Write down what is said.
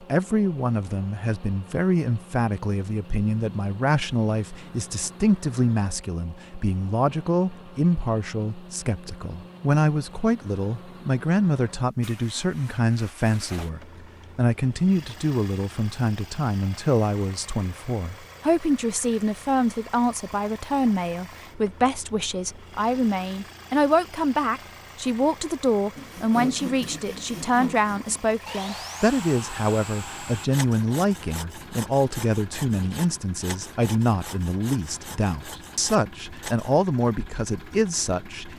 Every one of them has been very emphatically of the opinion that my rational life is distinctively masculine, being logical, impartial, skeptical. When I was quite little, my grandmother taught me to do certain kinds of fancy work, and I continued to do a little from time to time until I was 24. Hoping to receive an affirmative answer by return mail, with best wishes, I remain, and I won't come back. She walked to the door, and when she reached it, she turned round and spoke again. That it is, however, a genuine liking, in altogether too many instances, I do not in the least doubt. Such, and all the more because it is such,